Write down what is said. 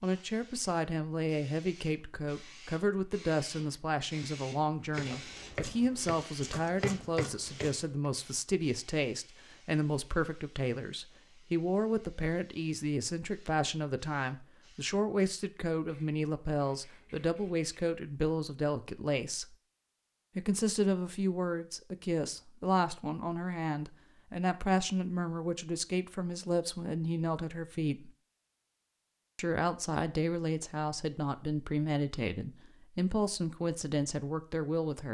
On a chair beside him lay a heavy caped coat, covered with the dust and the splashings of a long journey, but he himself was attired in clothes that suggested the most fastidious taste, and the most perfect of tailors. He wore with apparent ease the eccentric fashion of the time, the short-waisted coat of many lapels, the double waistcoat and billows of delicate lace. It consisted of a few words, a kiss, the last one, on her hand, and that passionate murmur which had escaped from his lips when he knelt at her feet. Outside Déroulade's house had not been premeditated. Impulse and coincidence had worked their will with her.